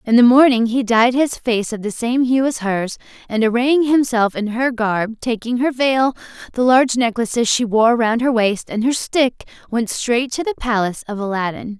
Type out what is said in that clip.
In the morning he dyed his face of the same hue as hers, and arraying himself in her garb, taking her veil, the large necklaces she wore around her waist, and her stick, went straight to the palace of Aladdin.